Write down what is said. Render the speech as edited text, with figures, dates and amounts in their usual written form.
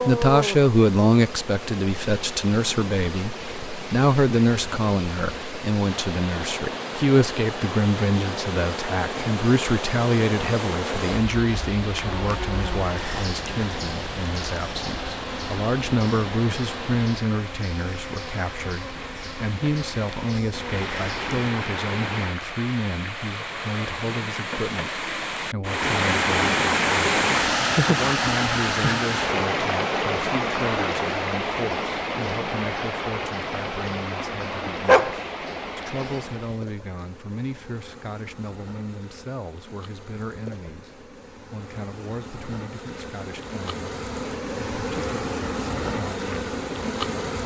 Natasha, who had long expected to be fetched to nurse her baby, now heard the nurse calling her, and went to the nursery. Hugh escaped the grim vengeance of that attack, and Bruce retaliated heavily for the injuries the English had worked on his wife and his kinsmen in his absence. A large number of Bruce's friends and retainers were captured, and he himself only escaped by killing with his own hand 3 men who laid hold of his equipment and were trying to get into his house. At one time he was ambushed and attacked by a few traders of armed force, who helped him make their fortunes by bringing his head to the English. Struggles had only begun, for many fierce Scottish noblemen themselves were his bitter enemies, on account of wars between the different Scottish clans, and particularly St. John Manor.